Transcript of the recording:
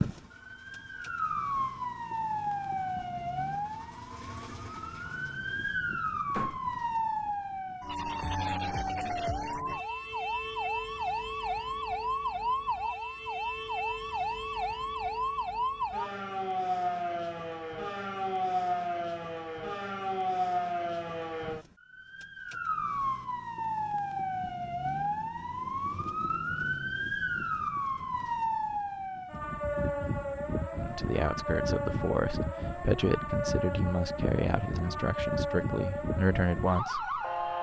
To the outskirts of the forest, Pedro had considered he must carry out his instructions strictly, and return at once.